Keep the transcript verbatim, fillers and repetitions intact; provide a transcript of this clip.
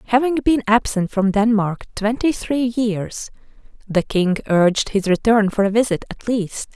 Having been absent from Denmark twenty-three years, the king urged his return for a visit at least.